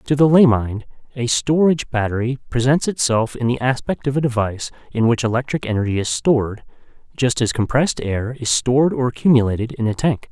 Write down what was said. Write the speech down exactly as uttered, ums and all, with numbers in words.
To the laymind, a storage battery presents itself in the aspect of a device in which electric energy is stored, just as compressed air is stored or accumulated in a tank.